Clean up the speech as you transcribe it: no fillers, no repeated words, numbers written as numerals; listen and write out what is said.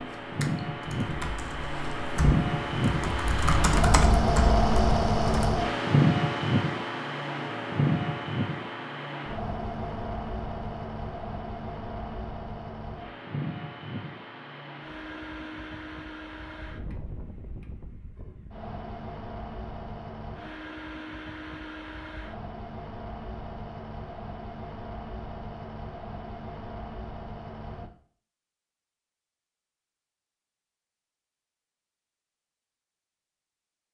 (no speech)